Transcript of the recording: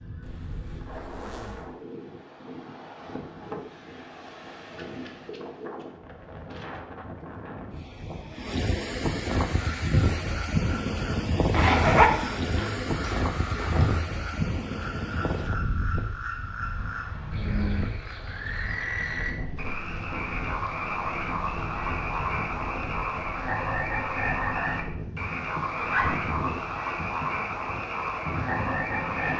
(no speech)